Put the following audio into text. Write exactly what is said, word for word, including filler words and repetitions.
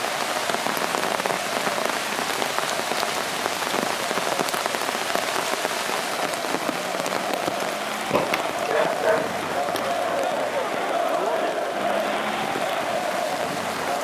(no speech)